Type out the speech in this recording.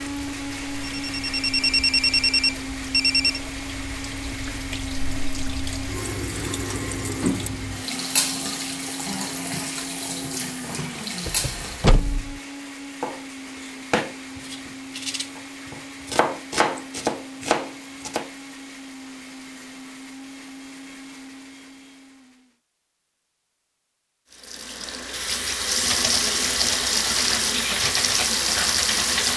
(no speech)